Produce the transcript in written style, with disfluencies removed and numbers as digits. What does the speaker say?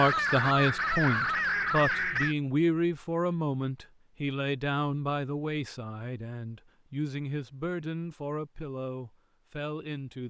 marks the highest point, but being weary for a moment, he lay down by the wayside, and, using his burden for a pillow, fell into